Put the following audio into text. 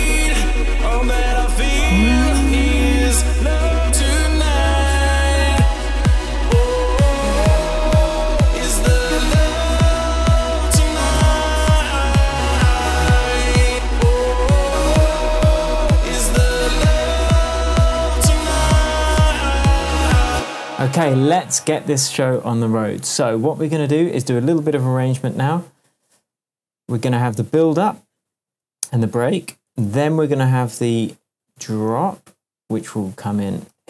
need, all that I feel is love tonight. Oh, is the love tonight? Oh, is the love tonight? Okay, let's get this show on the road. So what we're going to do is do a little bit of arrangement now. We're going to have the build up and the break. Then we're going to have the drop, which will come in